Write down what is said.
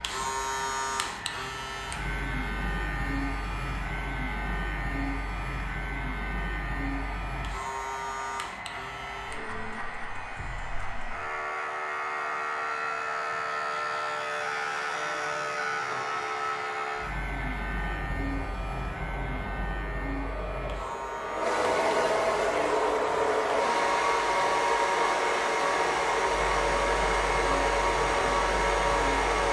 (no speech)